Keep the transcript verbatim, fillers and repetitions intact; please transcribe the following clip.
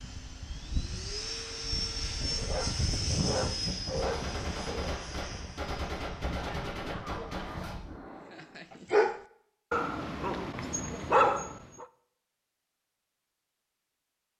(no speech)